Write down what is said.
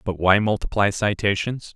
But why multiply citations?